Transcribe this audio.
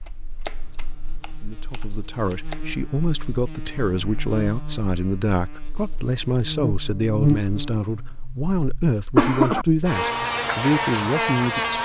In the top of the turret she almost forgot the terrors which lay outside in the dark. "God bless my soul," said the old man, startled. "Why on earth would you want to do that? The vehicle is rocking with its